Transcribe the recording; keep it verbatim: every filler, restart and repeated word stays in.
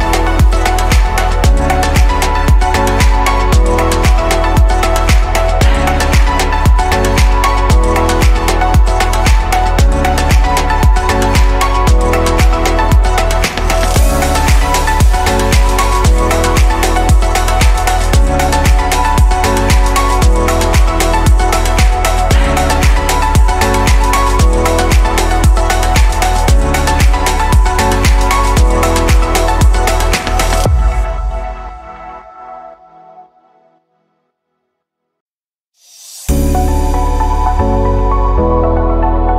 (no speech)